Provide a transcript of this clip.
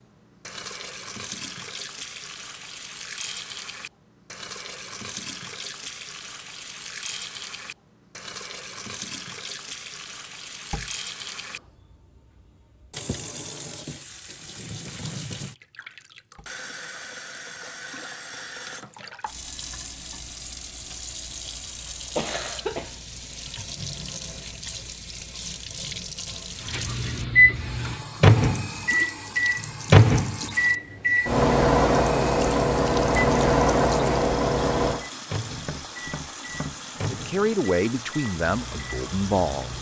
Carried away between them a golden ball.